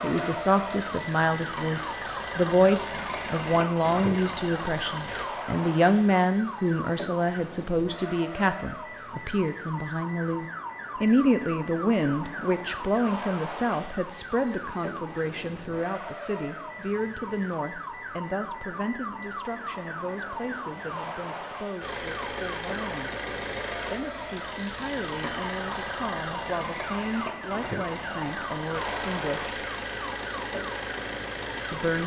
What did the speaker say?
It was the softest of mildest voice, the voice of one long used to repression, and the young man, whom Ursula had supposed to be a Catholic, appeared from behind the loom. Immediately the wind, which, blowing from the south, had spread the conflagration throughout the city, veered to the north, and thus prevented the destruction of those places that had been exposed to its full violence. Then it ceased entirely, and there was a calm, while the flames likewise sank and were extinguished. The burning